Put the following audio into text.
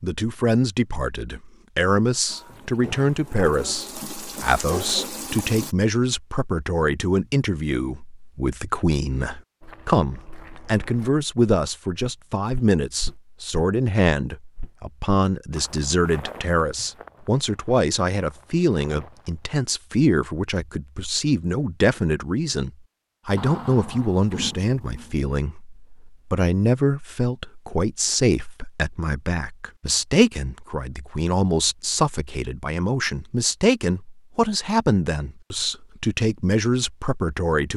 The two friends departed, Aramis to return to Paris, Athos to take measures preparatory to an interview with the Queen. "Come and converse with us for just 5 minutes, sword in hand, upon this deserted terrace." Once or twice I had a feeling of intense fear for which I could perceive no definite reason. I don't know if you will understand my feeling, but I never felt quite safe at my back. "Mistaken?" cried the Queen, almost suffocated by emotion. "Mistaken? What has happened, then?" "To take measures preparatory to